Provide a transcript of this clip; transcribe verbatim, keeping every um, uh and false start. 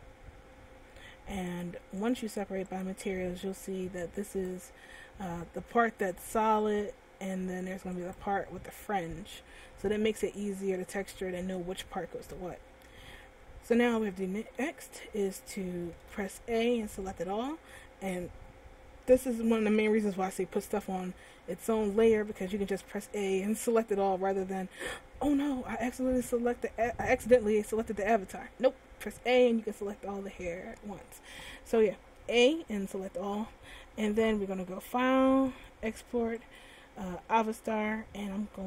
And once you separate by materials, you'll see that this is uh, the part that's solid, and then there's going to be the part with the fringe. So that makes it easier to texture it and know which part goes to what. So now what we have to do next is to press A and select it all. And this is one of the main reasons why I say put stuff on its own layer, because you can just press A and select it all rather than, oh no, I accidentally select the I accidentally selected the avatar. Nope, press A and you can select all the hair at once. So yeah, A and select all, and then we're gonna go File, Export, uh, Avastar, and I'm going